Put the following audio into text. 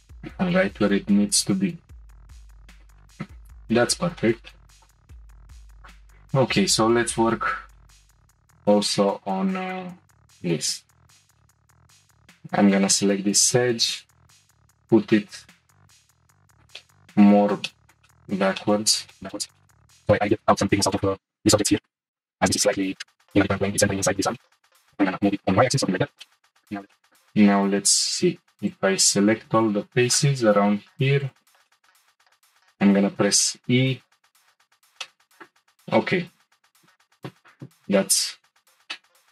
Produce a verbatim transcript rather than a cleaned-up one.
and right where it needs to be. That's perfect. Okay, so let's work also on uh, this. I'm gonna select this edge, put it more backwards. backwards. So I get out some things out of uh, this object here. As it's slightly in a different plane, it's entering inside this arm. I'm gonna move it on y-axis, something like that. Now, now let's see. If I select all the faces around here, I'm gonna press E. Okay, that's